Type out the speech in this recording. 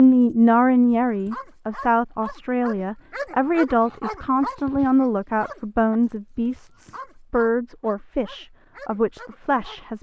In the Ngarrindjeri of South Australia, every adult is constantly on the lookout for bones of beasts, birds, or fish of which the flesh has